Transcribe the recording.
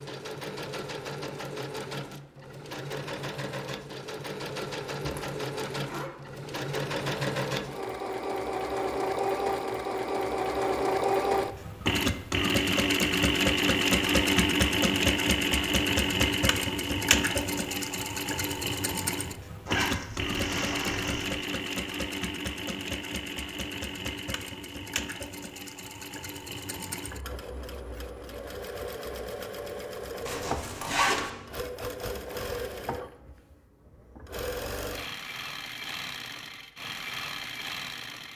(no speech)